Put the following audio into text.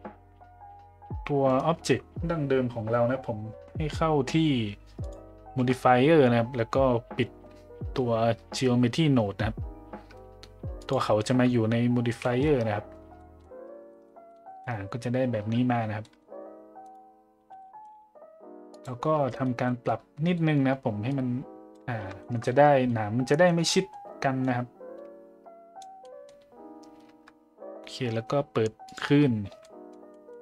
ตัว Object ดั้งเดิมของเรานะผมให้เข้าที่ Modifier นะครับแล้วก็ปิดตัว Geometry Node นะครับตัวเขาจะมาอยู่ใน Modifier นะครับก็จะได้แบบนี้มานะครับแล้วก็ทำการปรับนิดนึงนะผมให้มันมันจะได้หนามมันจะได้ไม่ชิดกันนะครับโอเคแล้วก็เปิดขึ้น